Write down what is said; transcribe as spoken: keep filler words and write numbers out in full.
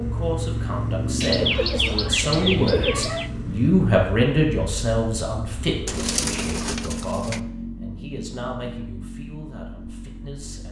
Course of conduct said is through its own words, you have rendered yourselves unfit to appreciate your father, and he is now making you feel that unfitness